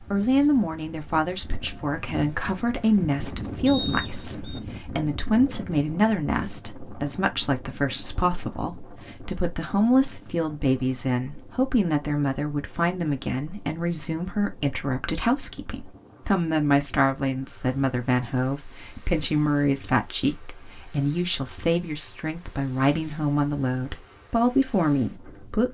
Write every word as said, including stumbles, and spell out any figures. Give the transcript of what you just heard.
Early in the morning, their father's pitchfork had uncovered a nest of field mice, and the twins had made another nest, as much like the first as possible, to put the homeless field babies in, hoping that their mother would find them again and resume her interrupted housekeeping. "Come then, my starvelings," said Mother Van Hove, pinching Marie's fat cheek, "and you shall save your strength by riding home on the load. Fall before me, put